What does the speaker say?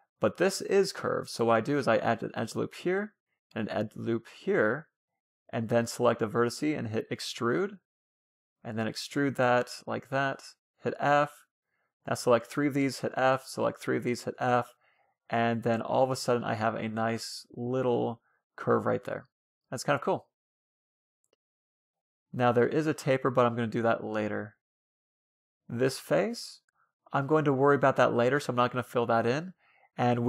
But this is curved, so what I do is I add an edge loop here, and an edge loop here, and then select a vertice and hit extrude, and then extrude that like that, hit F. Now select 3 of these, hit F, select 3 of these, hit F, and then all of a sudden I have a nice little curve right there. That's kind of cool. Now there is a taper, but I'm going to do that later. This face, I'm going to worry about that later, so I'm not going to fill that in. And